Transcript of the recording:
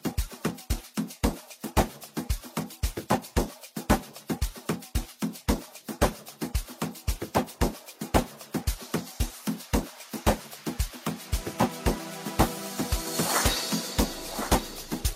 (no speech)